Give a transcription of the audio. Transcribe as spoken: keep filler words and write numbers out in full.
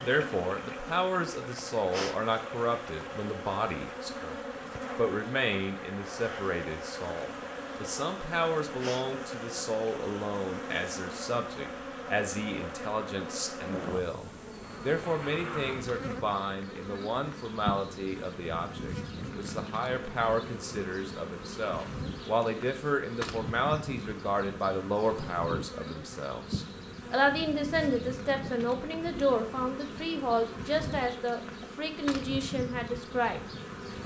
Therefore, the powers of the soul are not corrupted when the body is corrupted, but remain in the separated soul. But some powers belong to the soul alone as their subject, as the intelligence and the will. Therefore many things are combined in the one formality of the object, which the higher power considers of itself, while they differ in the formalities regarded by the lower powers of themselves. Aladdin descended the steps and opening the door found the three halls just as the African magician had described.